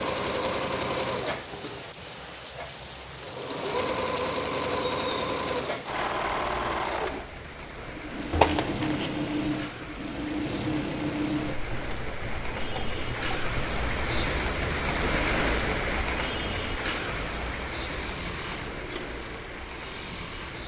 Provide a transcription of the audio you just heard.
(no speech)